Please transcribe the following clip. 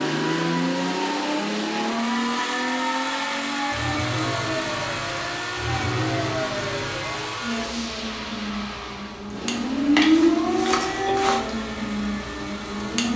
(no speech)